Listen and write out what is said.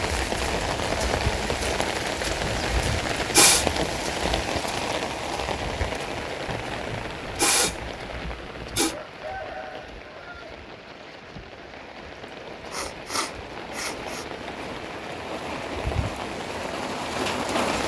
(no speech)